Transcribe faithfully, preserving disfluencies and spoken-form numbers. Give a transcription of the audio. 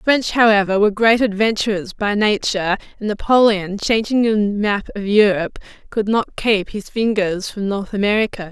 French, however, were great adventurers by nature, and Napoleon, changing the map of Europe, could not keep his fingers from North America.